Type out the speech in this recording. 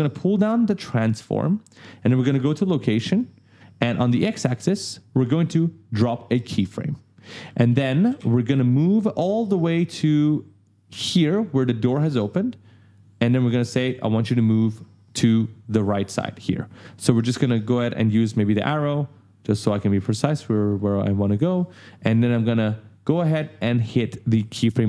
going to pull down the transform, and then we're going to go to location. And on the x-axis, we're going to drop a keyframe. And then we're going to move all the way to here where the door has opened. And then we're going to say, I want you to move to the right side here. So we're just going to go ahead and use maybe the arrow, just so I can be precise where I want to go. And then I'm going to go ahead and hit the keyframe